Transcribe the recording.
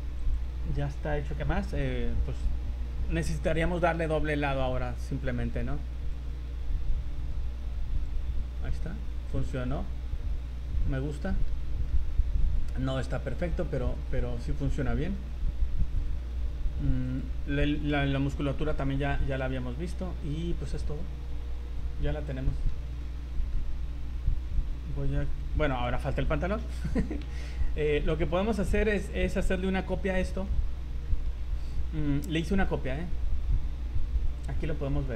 Ya está hecho. ¿Qué más? Pues necesitaríamos darle doble lado ahora simplemente, ¿no? Ahí está, funcionó. Me gusta. No está perfecto, pero sí funciona bien. La musculatura también ya la habíamos visto. Y pues es todo. Ya la tenemos. Bueno, ahora falta el pantalón. Lo que podemos hacer es hacerle una copia a esto. Le hice una copia, aquí lo podemos ver.